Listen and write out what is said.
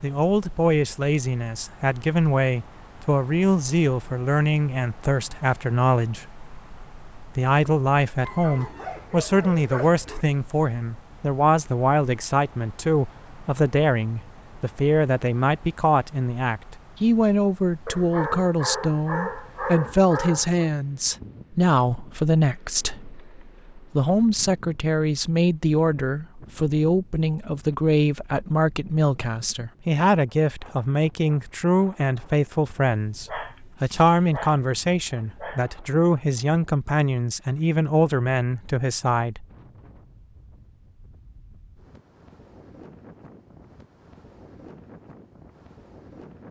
The old boyish laziness had given way to a real zeal for learning and thirst after knowledge. The idle life at home was certainly the worst thing for him. There was the wild excitement, too, of the daring, the fear that they might be caught in the act. He went over to old Cardlestone and felt his hands. Now for the next. The Home Secretaries made the order for the opening of the grave at Market Milcaster. He had a gift of making true and faithful friends, a charm in conversation that drew his young companions and even older men to his side.